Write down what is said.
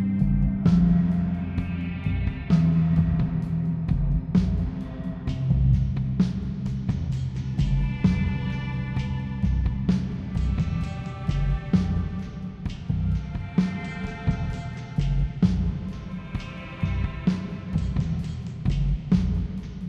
(no speech)